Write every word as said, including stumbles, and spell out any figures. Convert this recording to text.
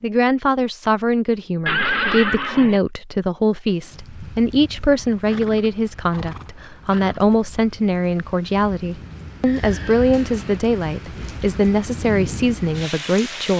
The grandfather's sovereign good humor gave the keynote to the whole feast, and each person regulated his conduct on that almost centenarian cordiality. As brilliant as the daylight is the necessary seasoning of a great joy.